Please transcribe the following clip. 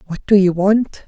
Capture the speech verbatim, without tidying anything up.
What do you want?